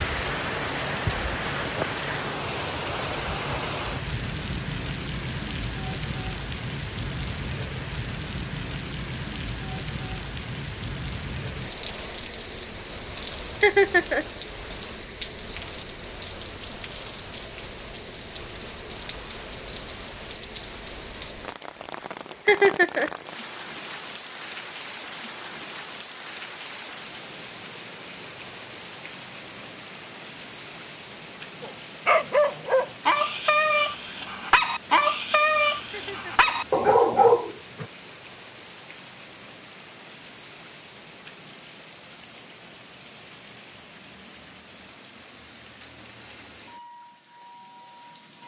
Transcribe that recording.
(no speech)